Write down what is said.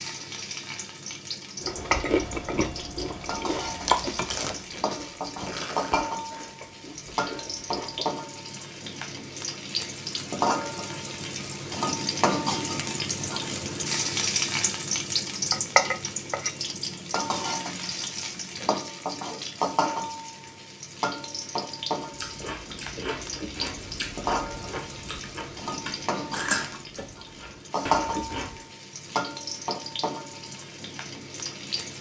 (no speech)